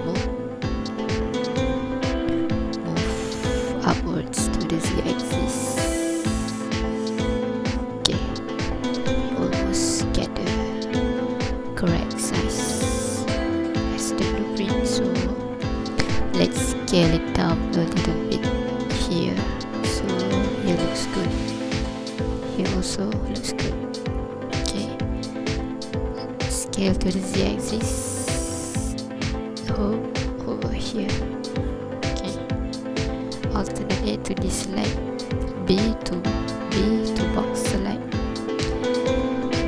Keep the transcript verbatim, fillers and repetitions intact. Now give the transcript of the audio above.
Move upwards to the z-axis. Okay, we almost get the correct size as the blueprint, so let's scale it down a little bit here. So here looks good, here also looks good. Okay, scale to the z-axis. Oh, over here. Okay, alternate A to this line, B to B to box select.